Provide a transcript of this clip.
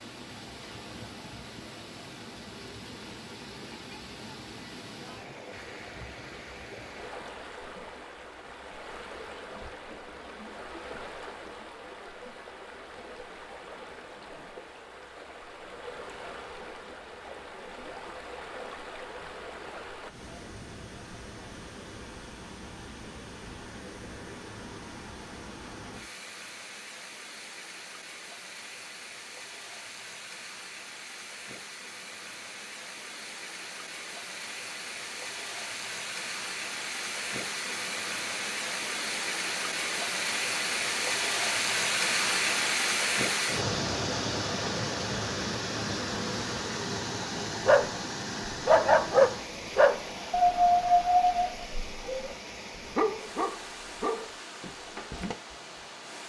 (no speech)